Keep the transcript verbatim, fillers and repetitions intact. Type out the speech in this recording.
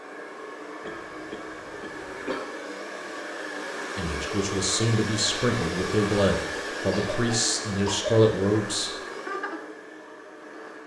image, which was soon to be sprinkled with their blood, while the priests in their scarlet robes